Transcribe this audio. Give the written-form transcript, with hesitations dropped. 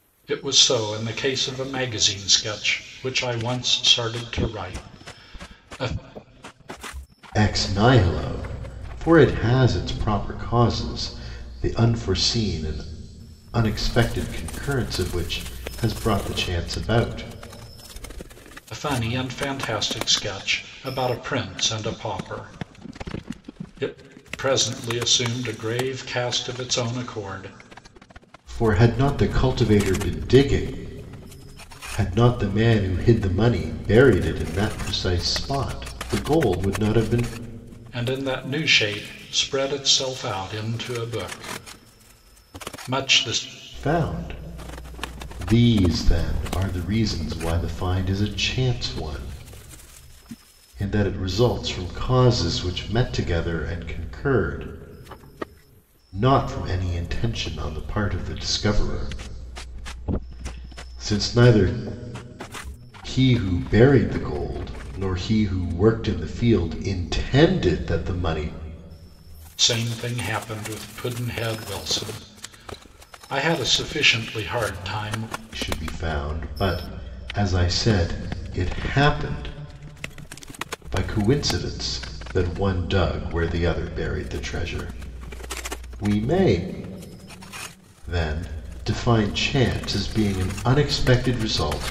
It was so in the case of a magazine sketch which I once started to write. Ex nihilo, for it has its proper causes, the unforeseen and unexpected concurrence of which has brought the chance about. A funny and fantastic sketch about a prince and a pauper. It presently assumed a grave cast of its own accord. For had not the cultivator been digging, had not the man who hid the money buried it in that precise spot, the gold would not have been... And in that new shape spread itself out into a book. Much this... Found. These, then, are the reasons why the find is a chance one, in that it results from causes which met together and concurred, not from any intention on the part of the discoverer, since neither he who buried the gold nor he who worked in the field intended that the money... Same thing happened with Pudd'nhead Wilson. I had a sufficiently hard time... should be found, but, as I said, it happened by coincidence that one dug where the other buried the treasure. We may, then, define chance as being an unexpected result